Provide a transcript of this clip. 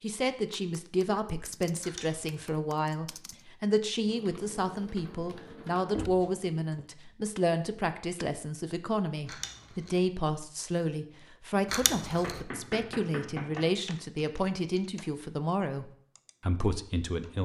He said that she must give up expensive dressing for a while, and that she, with the southern people, now that war was imminent, must learn to practice lessons of economy. The day passed slowly, for I could not help but speculate in relation to the appointed interview for the morrow. And put into an